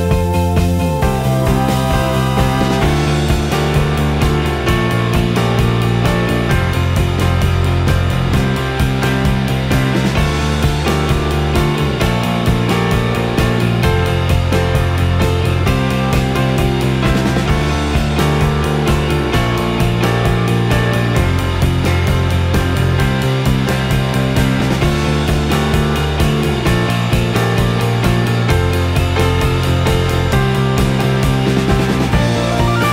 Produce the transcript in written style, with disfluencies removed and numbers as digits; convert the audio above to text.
(no speech)